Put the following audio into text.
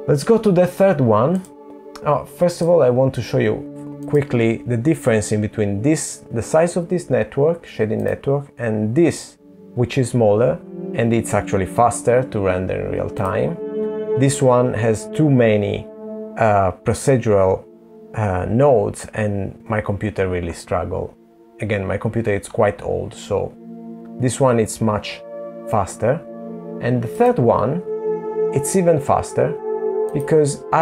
Let's go to the third one. First of all, I want to show you quickly the difference in between this, the size of this network, shading network, and this, which is smaller and it's actually faster to render in real time. This one has too many procedural nodes, and my computer really struggled. Again, my computer is quite old, so this one is much faster. And the third one, it's even faster, because